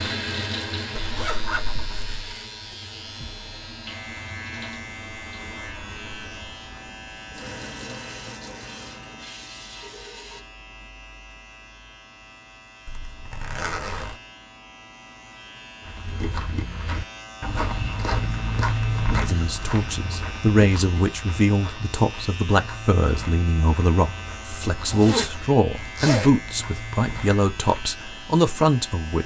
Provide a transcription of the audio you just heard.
Torches, the rays of which revealed the tops of the black firs leaning over the rock, flexible straw, and boots with bright yellow tops, on the front of which